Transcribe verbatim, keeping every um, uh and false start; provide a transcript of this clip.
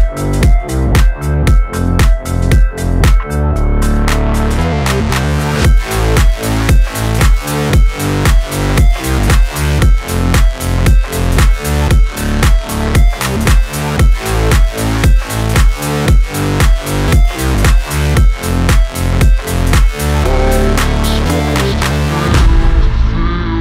(no speech)